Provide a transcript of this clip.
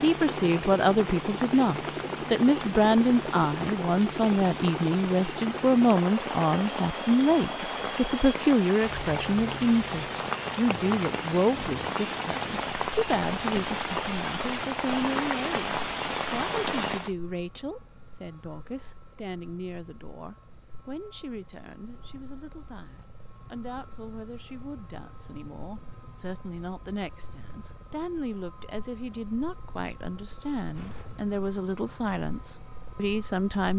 He perceived what other people did not, that Miss Brandon's eye once on that evening rested for a moment on Captain Lake, with a peculiar expression of interest. 'You do look woefully sick, Lettie. Too bad to lose a second daughter at so early an age.' 'What are you to do, Rachel?' said Dorcas, standing near the door. When she returned she was a little tired, and doubtful whether she would dance any more, certainly not the next dance. Stanley looked as if he did not quite understand, and there was a little silence. Some time